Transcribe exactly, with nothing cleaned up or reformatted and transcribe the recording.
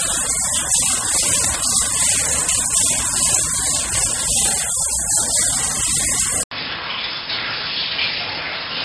(no speech)